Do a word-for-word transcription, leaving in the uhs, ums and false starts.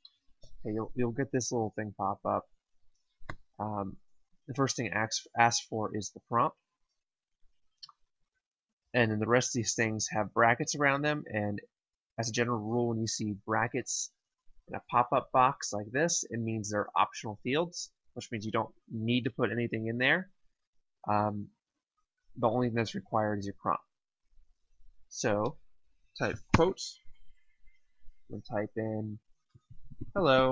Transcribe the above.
Okay, you'll, you'll get this little thing pop up. Um, the first thing it asks, asks for is the prompt. And then the rest of these things have brackets around them, and as a general rule, when you see brackets in a pop-up box like this, it means they're optional fields, which means you don't need to put anything in there. Um, the only thing that's required is your prompt. So type quotes and type in hello.